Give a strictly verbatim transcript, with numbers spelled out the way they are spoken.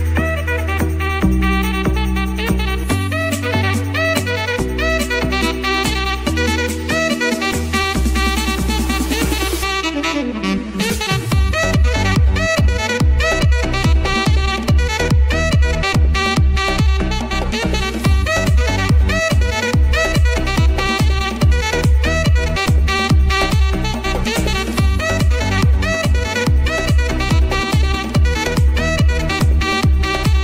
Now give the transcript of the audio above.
(no speech)